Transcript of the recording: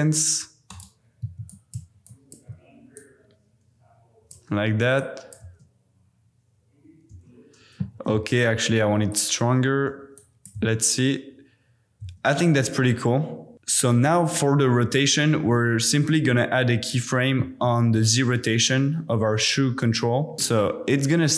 like that. Okay, actually I want it stronger. Let's see. I think that's pretty cool. So now for the rotation, we're simply gonna add a keyframe on the Z rotation of our shoe control. So it's gonna